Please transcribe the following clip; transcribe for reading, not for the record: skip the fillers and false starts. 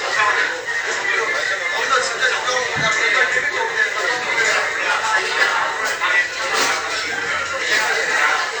(no speech)